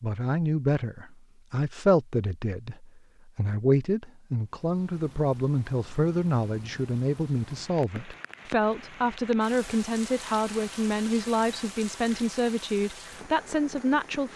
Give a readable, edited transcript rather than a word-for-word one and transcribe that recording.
But I knew better. I felt that it did, and I waited and clung to the problem until further knowledge should enable me to solve it. Felt, after the manner of contented, hard-working men whose lives have been spent in servitude, that sense of natural